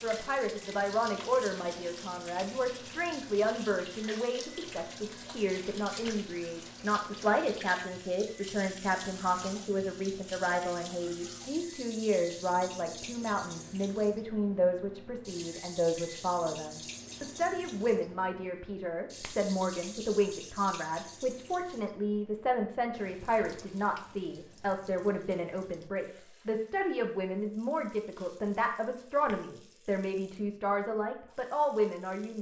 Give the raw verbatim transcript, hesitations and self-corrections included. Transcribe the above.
For a pirate of ironic order, my dear Conrad, you are strangely unversed in the ways of the sex which cheers but not inebriates. Not the slightest, Captain Kidd, returns Captain Hawkins, who is a recent arrival in Hades. These two years rise like two mountains midway between those which precede and those which follow them. The study of women, my dear Peter, said Morgan with a wink at Conrad, which fortunately the seventh century pirate did not see, else there would have been an open break. The study of women is more difficult than that of astronomy. There may be two stars alike, but all women are unique.